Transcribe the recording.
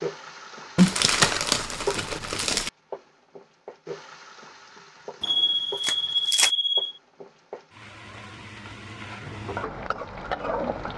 (no speech)